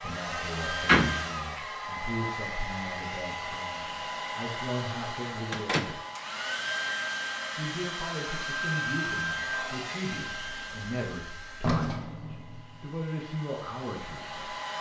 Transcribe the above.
and after that point, do something more. But I've grown happily with geopolitics. It's confusing, but tedious, and never time-changing, devoted a single hour to it.